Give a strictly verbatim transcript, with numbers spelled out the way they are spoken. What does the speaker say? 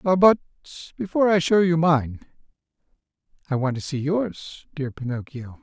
Uh, but before I show you mine, I want to see yours, dear Pinocchio.